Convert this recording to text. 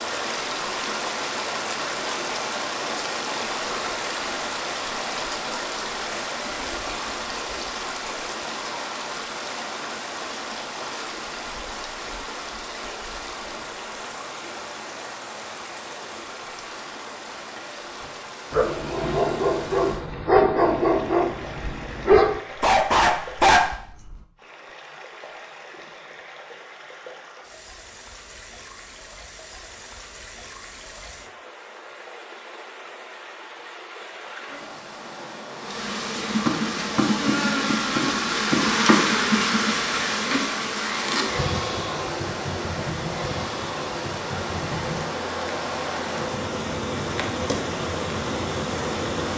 (no speech)